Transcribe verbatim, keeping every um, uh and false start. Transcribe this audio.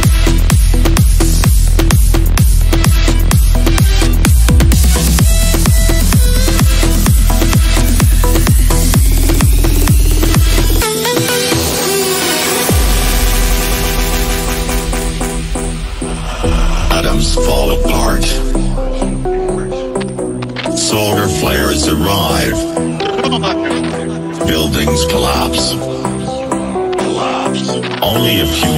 Atoms fall apart. Solar flares arrive. Buildings collapse. Collapse. Only a few